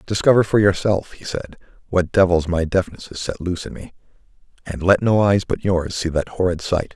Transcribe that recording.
"Discover for yourself," he said, "what devils my deafness has set loose in me. And let no eyes but yours see that horrid sight.